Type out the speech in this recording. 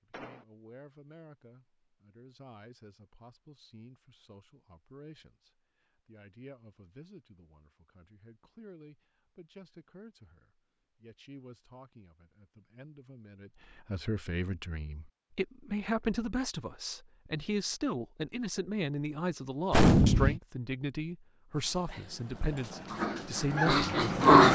became aware of America under his eyes as a possible scene for social operations. The idea of a visit to the wonderful country had clearly but just occurred to her, yet she was talking of it at the end of a minute as her favorite dream. It may happen to the best of us, and he is still an innocent man in the eyes of the law. Her strength and dignity, her softness and dependency, to say nothing